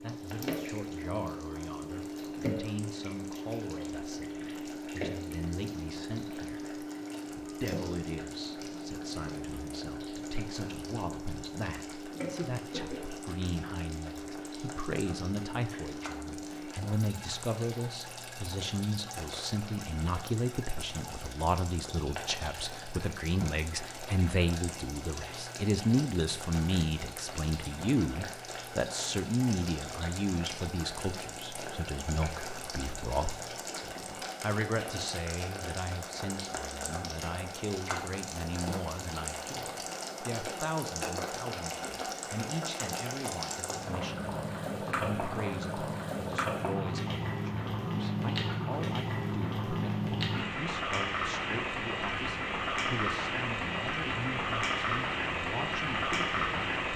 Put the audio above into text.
That little short jar over yonder contains some cowrie vessel, which has been lately sent here. Devil it is, said Simon to himself, to take such a walloping as that. See that chap with green hind leg? He preys on the typhoid germ, and when they discover this, physicians will simply inoculate the patient with a lot of these little chaps with the green legs, and they will do the rest. It is needless for me to explain to you that certain media are used for these cultures, such as milk, beef broth. I regret to say that I have since learned that I killed a great many more than I cured. There are thousands and thousands of them, and each and every one is a mission. One preys upon and destroys all I could do to prevent one. He started straight to the officer, who was standing right in the front and watching the people